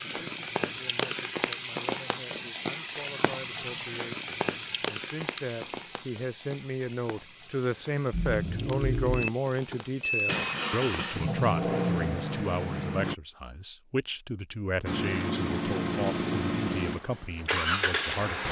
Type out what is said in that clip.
This would send me a message that my letterhead is unqualified appropriation, and since that he has sent me a note to the same effect, only going more into detail. He rose to a trot during his 2 hours of exercise, which to the 2 attachés who were told off for the duty of accompanying him was the hardest.